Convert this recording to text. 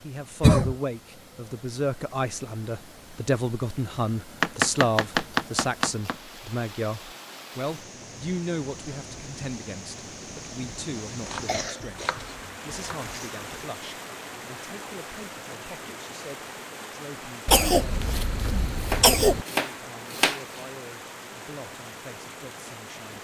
He have followed the wake of the berserker Icelander, the devil-begotten Hun, the Slav, the Saxon, the Magyar. Well, you know what we have to contend against, but we too are not without strength. Mrs. Hart began to blush, and taking a paper from her pocket, she said, blot on the face of dead sunshine.